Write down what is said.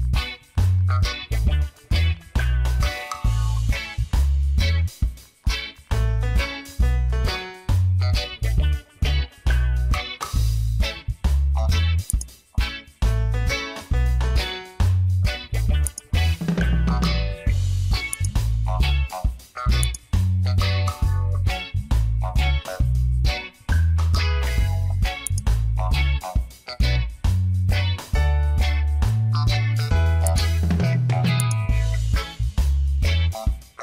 (no speech)